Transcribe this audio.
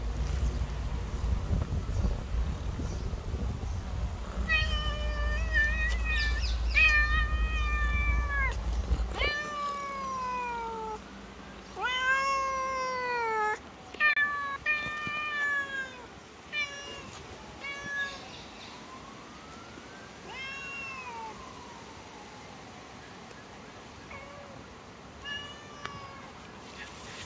(no speech)